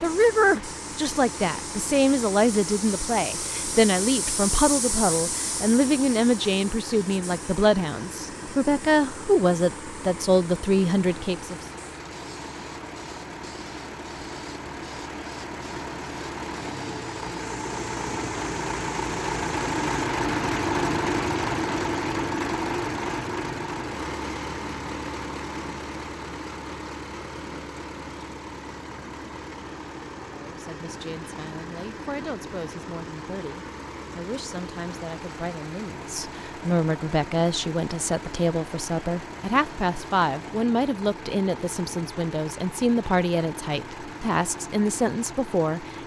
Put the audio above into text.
the river, just like that, the same as Eliza did in the play. Then I leaped from puddle to puddle, and Living and Emma Jane pursued me like the bloodhounds. Rebecca, who was it that sold the 300 capes of... said Miss Jane smilingly, for I don't suppose he's more than 30. I wish sometimes that I could bridle minions, murmured Rebecca as she went to set the table for supper. At 5:30, one might have looked in at the Simpsons' windows and seen the party at its height. Tasks in the sentence before